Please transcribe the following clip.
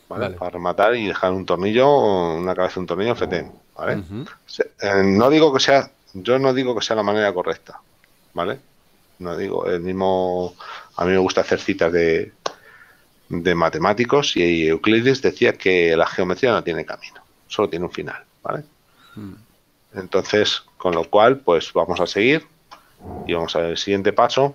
¿vale? Para rematar y dejar un tornillo, una cabeza de un tornillo fetén, ¿vale? No digo que sea, yo no digo que sea la manera correcta, ¿vale? No digo el mismo. A mí me gusta hacer citas de matemáticos y Euclides decía que la geometría no tiene camino, solo tiene un final, ¿vale? Entonces, con lo cual, pues vamos a seguir y vamos a ver el siguiente paso,